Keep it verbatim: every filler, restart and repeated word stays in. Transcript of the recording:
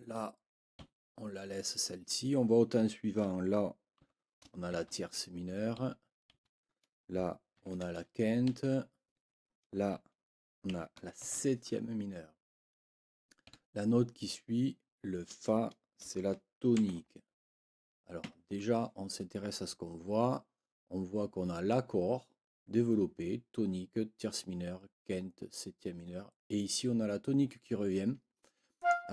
Là, on la laisse celle-ci. On va au temps suivant. Là, on a la tierce mineure. Là, on a la quinte. Là, on a la septième mineure. La note qui suit, le Fa, c'est la tonique. Alors déjà, on s'intéresse à ce qu'on voit. On voit qu'on a l'accord développé, tonique, tierce mineure, quinte, septième mineure. Et ici, on a la tonique qui revient.